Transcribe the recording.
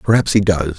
Perhaps he does.